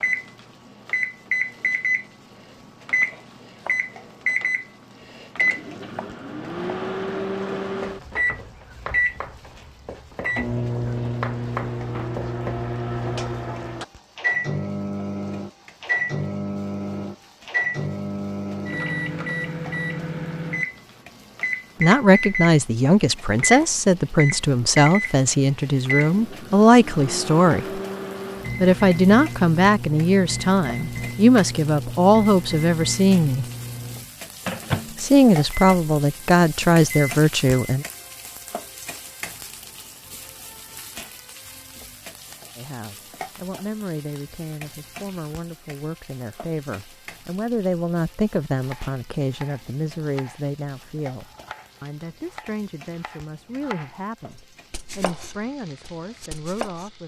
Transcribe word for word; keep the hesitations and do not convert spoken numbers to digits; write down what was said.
Not recognize the youngest princess? Said the prince to himself as he entered his room. A likely story. But if I do not come back in a year's time, you must give up all hopes of ever seeing me. Seeing it is probable that God tries their virtue and they have, and what memory they retain of his former wonderful works in their favor, and whether they will not think of them upon occasion of the miseries they now feel. And that this strange adventure must really have happened, and he sprang on his horse and rode off with